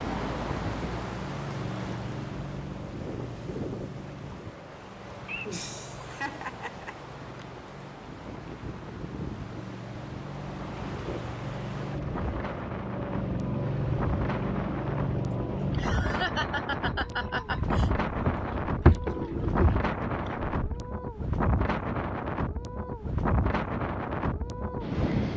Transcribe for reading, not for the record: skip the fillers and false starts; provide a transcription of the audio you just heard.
(no speech)